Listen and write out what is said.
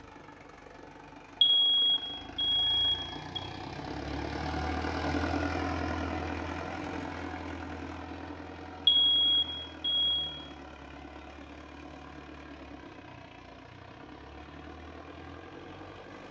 (no speech)